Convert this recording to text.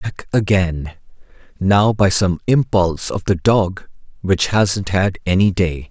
back again, now by some impulse of the dog which hasn't had any day.